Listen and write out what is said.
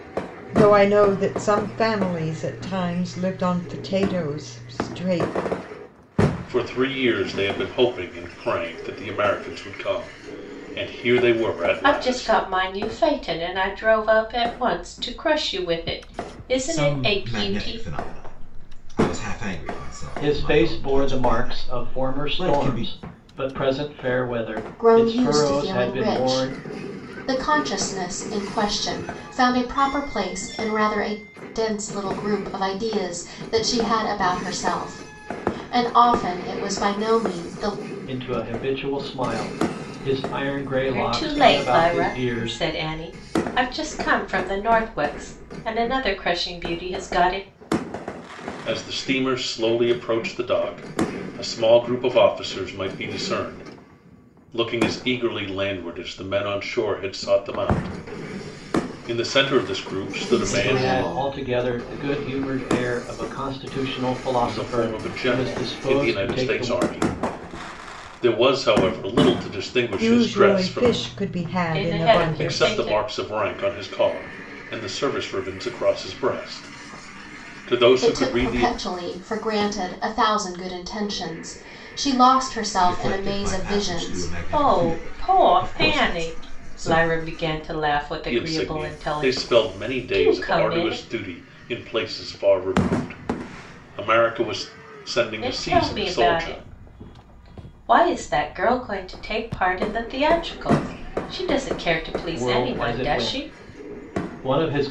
Though I know that some families at times lived on potatoes straight. For 3 years they have been hoping and praying that the Americans would come. And here they were at last. I've just got my new phaeton and I drove up at once to crush you with it. Isn't it a beauty? Phenomenon. I was half angry with myself. His face bore the marks of former storms, but present fair weather. Grown its furrows had been worn. The consciousness in question found a proper place in rather a dense little group of ideas that she had about herself. And often it was by no means into a habitual smile. His iron gray locks hung about his ears. Said Annie. I've just come from the Northwicks, and another crushing beauty has got it. As the steamer slowly approached the dock, a small group of officers might be discerned, looking as eagerly landward as the men on shore had sought them out. In the center of this group stood a man who had altogether the good-humored air of a constitutional philosopher of a general in the United States Army. There was, however, little to distinguish his dress from fish could be had in abundance, except the marks of rank on his collar and the service ribbons across his breast. To those who could read perpetually for granted 1,000 good intentions. She lost herself in a maze of visions. Oh, poor Fanny! Lyra began to laugh with agreeable intelligence. They spelled many days of arduous duty in places far removed. America was sending a seasoned soldier. Why is that girl going to take part in the theatricals? She doesn't care to please anyone, does she? One of his